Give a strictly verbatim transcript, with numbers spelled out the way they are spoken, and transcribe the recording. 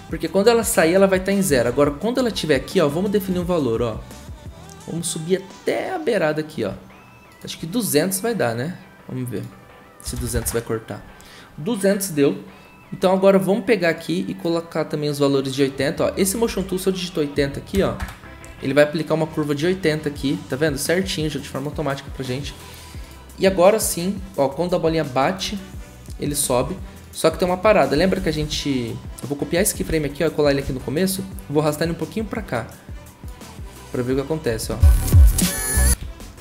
Porque quando ela sair, ela vai estar em zero. Agora, quando ela estiver aqui, ó, vamos definir um valor, ó. Vamos subir até a beirada aqui, ó. Acho que duzentos vai dar, né? Vamos ver se duzentos vai cortar. duzentos deu. Então agora vamos pegar aqui e colocar também os valores de oitenta, ó. Esse Motion Tool, se eu digitar oitenta aqui, ó, ele vai aplicar uma curva de oitenta aqui, tá vendo? Certinho, já de forma automática pra gente. E agora sim, ó, quando a bolinha bate, ele sobe. Só que tem uma parada, lembra que a gente... Eu vou copiar esse keyframe aqui, ó, e colar ele aqui no começo. Vou arrastar ele um pouquinho pra cá, pra ver o que acontece, ó.